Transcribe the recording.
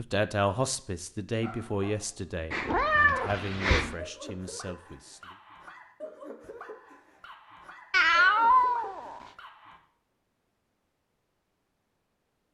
at our hospice the day before yesterday, and having refreshed himself with sleep.